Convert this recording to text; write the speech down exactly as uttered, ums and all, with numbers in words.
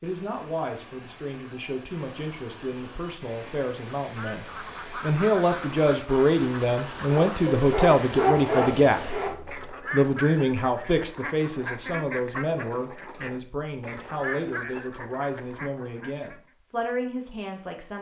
It is not wise for the stranger to show too much interest in the personal affairs of mountain men, and Hale left the judge berating them and went to the hotel to get ready for the Gap, little dreaming how fixed the faces of some of those men were in his brain and how later they were to rise in his memory again. Fluttering his hands like some